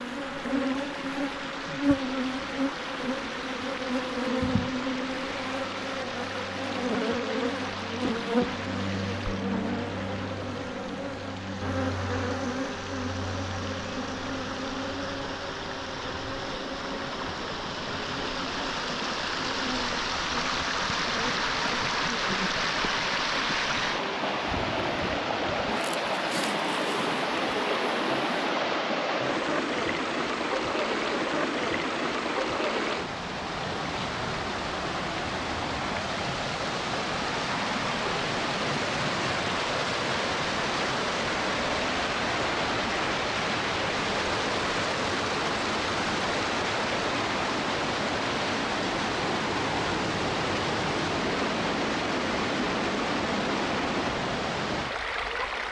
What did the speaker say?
(no speech)